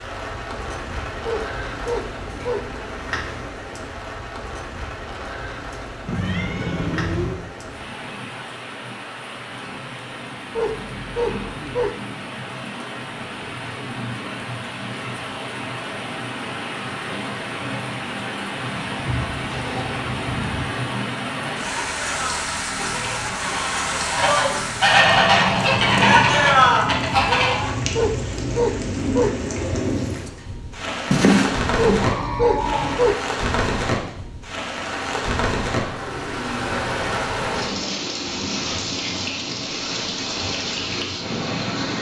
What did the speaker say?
(no speech)